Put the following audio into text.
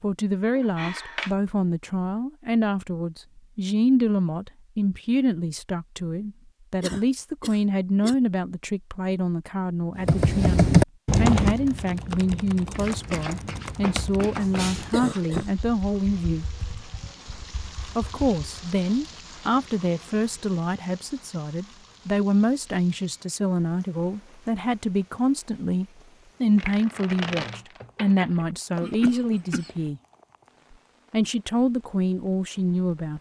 for to the very last, both on the trial and afterwards, Jeanne de Lamotte impudently stuck to it that at least the Queen had known about the trick played on the Cardinal at the Trianon, and had in fact been hewn close by, and saw and laughed heartily at the whole interview. Of course, then, after their first delight had subsided, they were most anxious to sell an article that had to be constantly and painfully watched, and that might so easily disappear. And she told the Queen all she knew about